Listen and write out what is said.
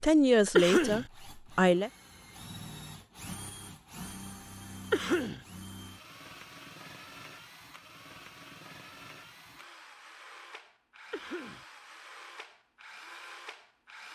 10 years later, I left.